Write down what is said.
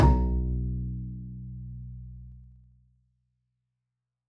(no speech)